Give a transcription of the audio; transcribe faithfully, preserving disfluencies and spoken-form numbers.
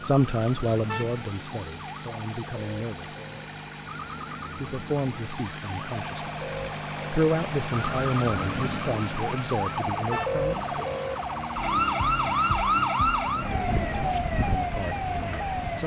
Sometimes, while absorbed and steady, or on becoming nervous, he performed the feat unconsciously. Throughout this entire morning, his thumbs were observed to be in a current state.